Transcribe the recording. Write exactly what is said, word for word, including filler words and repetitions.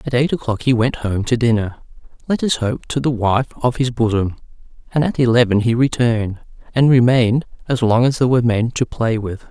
At eight o'clock he went home to dinner, let us hope to the wife of his bosom, and at eleven he returned, and remained as long as there were men to play with.